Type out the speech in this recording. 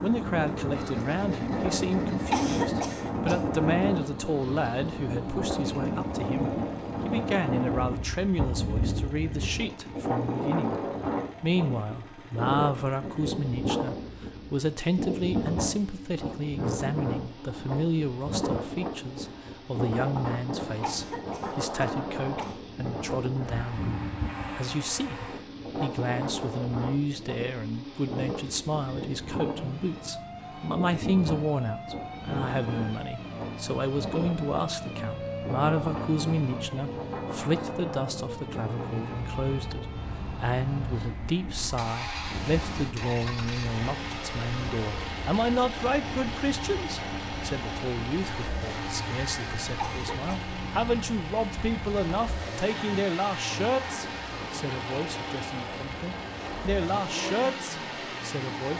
When the crowd collected round him, he seemed confused, but at the demand of the tall lad who had pushed his way up to him, he began in a rather tremulous voice to read the sheet from the beginning. Meanwhile, Mavra Kuzminichna was attentively and sympathetically examining the familiar Rostov features of the young man's face, his tattered coat and trodden down boot. "As you see," he glanced with an amused air and good-natured smile at his coat and boots, "my things are worn out, and I have no money, so I was going to ask the Count." Mavra Kuzminichna flicked the dust off the clavichord and closed it, and with a deep sigh left the drawing room and locked its main door. "Am I not right, good Christians?" said the tall youth with a scarcely perceptible smile. "Haven't you robbed people enough, taking their last shirts?" said a voice addressing the Commandant. "Their last shirts?" said a voice